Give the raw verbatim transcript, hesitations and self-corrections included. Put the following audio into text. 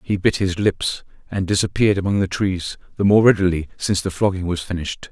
He bit his lips and disappeared among the trees, the more readily since the flogging was finished.